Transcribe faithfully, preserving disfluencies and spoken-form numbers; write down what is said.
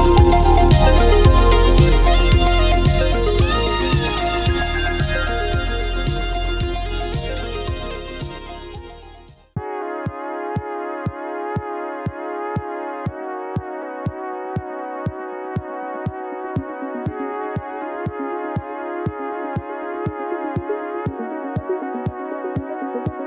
(no speech)